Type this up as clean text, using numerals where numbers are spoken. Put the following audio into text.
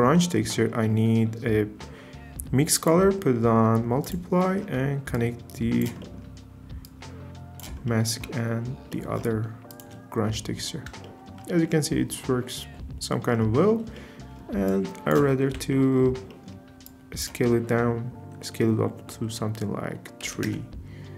orange texture, I need a mix color, put it on multiply and connect the mask and the other grunge texture. As you can see, it works some kind of well, and I'd rather to scale it down, scale it up to something like 3.